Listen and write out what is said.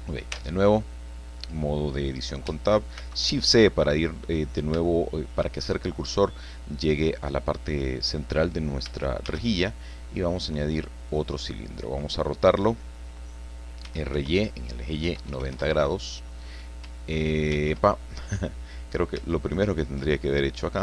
Ok, de nuevo, modo de edición con Tab, Shift C para ir de nuevo, para que acerque el cursor llegue a la parte central de nuestra rejilla, y vamos a añadir otro cilindro. Vamos a rotarlo RY en el eje Y 90 grados. Creo que lo primero que tendría que haber hecho acá